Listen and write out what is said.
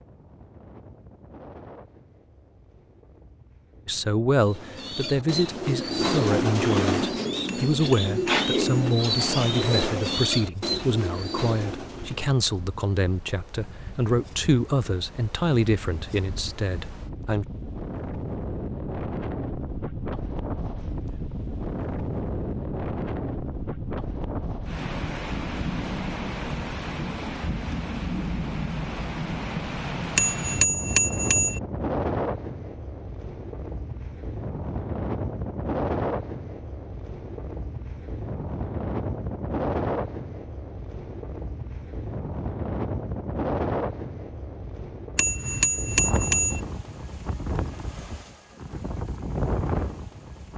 So well that their visit is thorough enjoyment. He was aware that some more decided method of proceeding was now required. She cancelled the condemned chapter and wrote 2 others entirely different in its stead.